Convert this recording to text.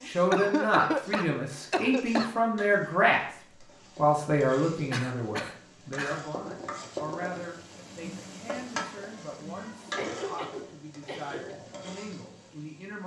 show them not freedom escaping from their grasp whilst they are looking another way. They are blind, or rather, they can discern but one spot to be desired, mingled in the innermost